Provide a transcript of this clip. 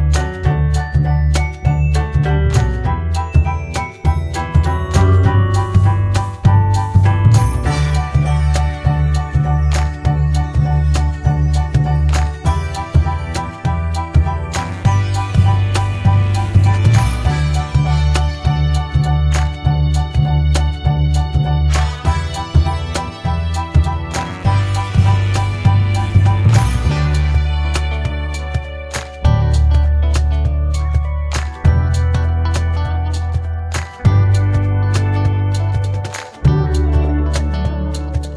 (no speech)